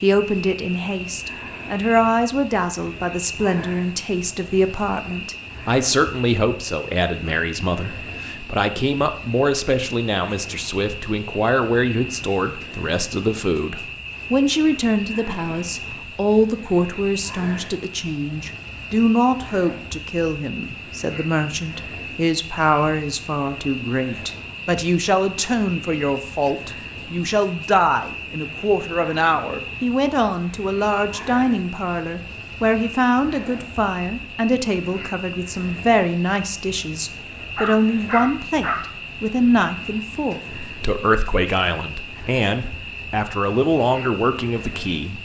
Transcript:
He opened it in haste, and her eyes were dazzled by the splendor and taste of the apartment. "I certainly hope so," added Mary's mother. "But I came up more especially now, Mr. Swift, to inquire where you had stored the rest of the food." When she returned to the palace, all the court were astonished at the change. "Do not hope to kill him," said the merchant. "His power is far too great. But you shall atone for your fault. You shall die in 1/4 of an hour." He went on to a large dining parlor, where he found a good fire and a table covered with some very nice dishes, but only one plate with a knife and fork. To Earthquake Island, and, after a little longer working of the key,